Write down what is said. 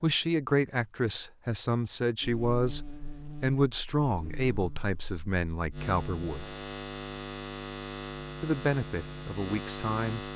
Was she a great actress, as some said she was? And would strong, able types of men like Cowperwood, for the benefit of a week's time,